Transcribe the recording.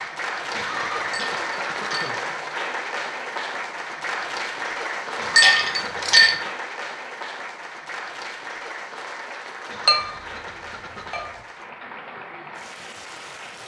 (no speech)